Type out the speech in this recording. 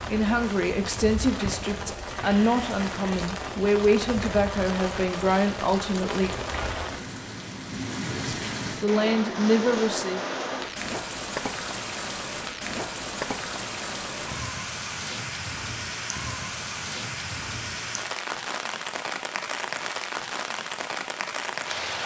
In Hungary, extensive districts are not uncommon, where wheat and tobacco have been grown alternately. The land never received